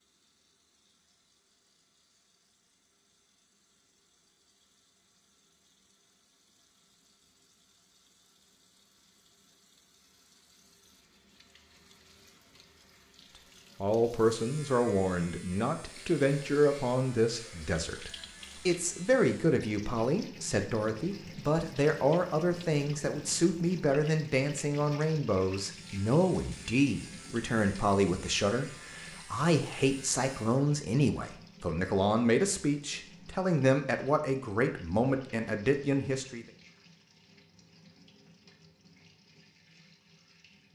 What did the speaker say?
All persons are warned not to venture upon this desert. It's very good of you, Polly, said Dorothy, but there are other things that would suit me better than dancing on rainbows. No, indeed, returned Polly with a shudder. I hate cyclones anyway. So Nicolon made a speech, telling them at what a great moment in Adityan history